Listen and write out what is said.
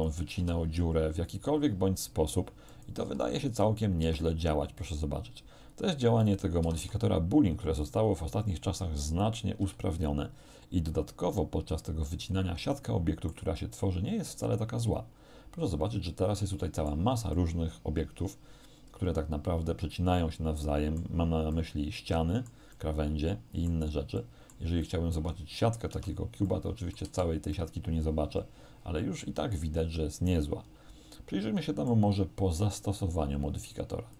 wycinał dziurę w jakikolwiek bądź sposób i to wydaje się całkiem nieźle działać, proszę zobaczyć. To jest działanie tego modyfikatora boolean, które zostało w ostatnich czasach znacznie usprawnione i dodatkowo podczas tego wycinania siatka obiektów, która się tworzy, nie jest wcale taka zła. Proszę zobaczyć, że teraz jest tutaj cała masa różnych obiektów, które tak naprawdę przecinają się nawzajem. Mam na myśli ściany, krawędzie i inne rzeczy. Jeżeli chciałbym zobaczyć siatkę takiego cuba, to oczywiście całej tej siatki tu nie zobaczę, ale już i tak widać, że jest niezła. Przyjrzyjmy się temu może po zastosowaniu modyfikatora.